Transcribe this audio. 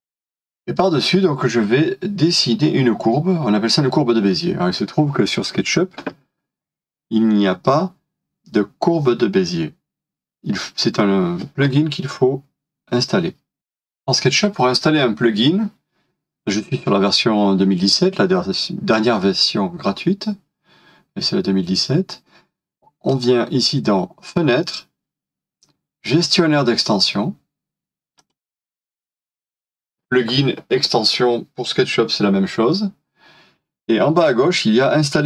Et par-dessus, donc, je vais dessiner une courbe. On appelle ça une courbe de Bézier. Alors, il se trouve que sur SketchUp, il n'y a pas de courbe de Bézier. C'est un plugin qu'il faut installer. En SketchUp, pour installer un plugin, je suis sur la version 2017, la dernière version gratuite, et c'est la 2017. On vient ici dans Fenêtre, Gestionnaire d'extension. Plugin, extension pour SketchUp, c'est la même chose. Et en bas à gauche, il y a Installer